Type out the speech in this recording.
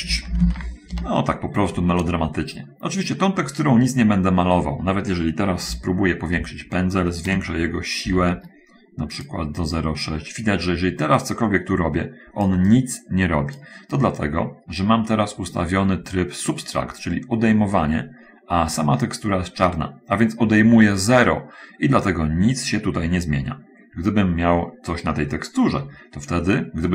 No tak po prostu melodramatycznie. Oczywiście tą teksturą nic nie będę malował. Nawet jeżeli teraz spróbuję powiększyć pędzel, zwiększę jego siłę, na przykład do 0,6. Widać, że jeżeli teraz cokolwiek tu robię, on nic nie robi. To dlatego, że mam teraz ustawiony tryb subtract, czyli odejmowanie, a sama tekstura jest czarna, a więc odejmuje 0 i dlatego nic się tutaj nie zmienia. Gdybym miał coś na tej teksturze, to wtedy, gdyby